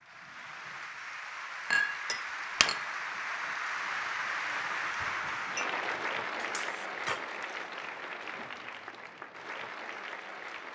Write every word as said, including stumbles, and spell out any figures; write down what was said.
(no speech)